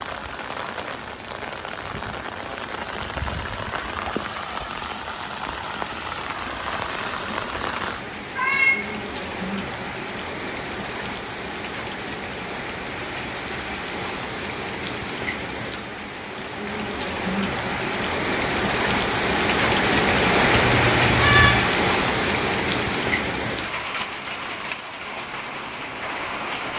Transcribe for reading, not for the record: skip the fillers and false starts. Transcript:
(no speech)